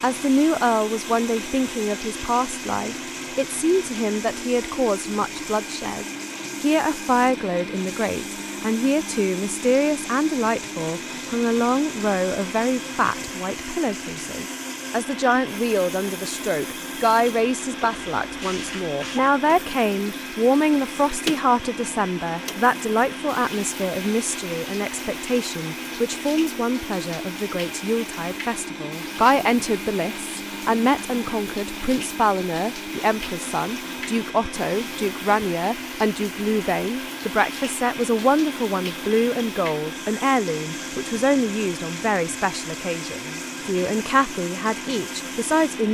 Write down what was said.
As the new Earl was one day thinking of his past life, it seemed to him that he had caused much bloodshed. Here a fire glowed in the grate, and here too, mysterious and delightful, hung a long row of very fat white pillowcases. As the giant reeled under the stroke, Guy raised his battle-axe once more. Now there came, warming the frosty heart of December, that delightful atmosphere of mystery and expectation which forms one pleasure of the great Yuletide festival. Guy entered the lists, and met and conquered Prince Balinur, the Emperor's son, Duke Otto, Duke Ranier, and Duke Louvain. The breakfast set was a wonderful one of blue and gold, an heirloom, which was only used on very special occasions. Hugh and Cathy had each, besides